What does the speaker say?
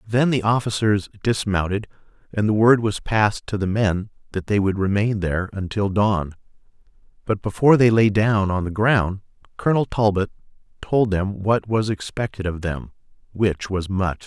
Then the officers dismounted, and the word was passed to the men that they would remain there until dawn. But before they lay down on the ground, Colonel Talbot told them what was expected of them, which was much.